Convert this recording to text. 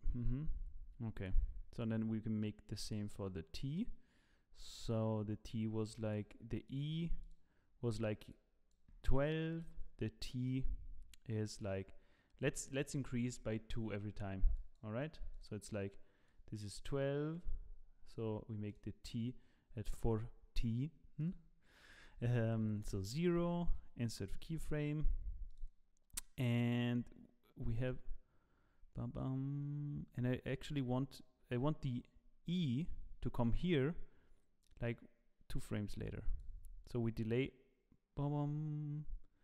Okay, so then we can make the same for the t. So the t was like, the e was like 12, the t is like, let's increase by 2 every time. All right, so it's like, this is 12, so we make the t at 4t. So 0, insert keyframe, and we have and I actually want the e to come here like 2 frames later. So we delay